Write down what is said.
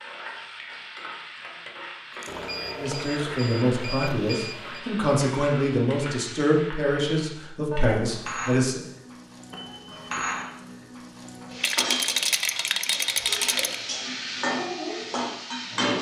Ministers for the most populous, and consequently the most disturbed parishes of Paris, that is,